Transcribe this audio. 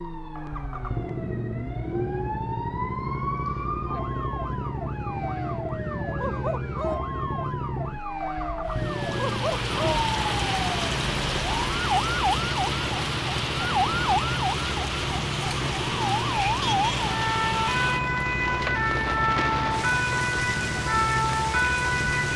(no speech)